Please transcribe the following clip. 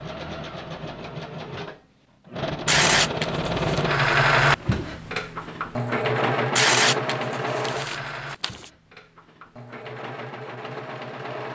(no speech)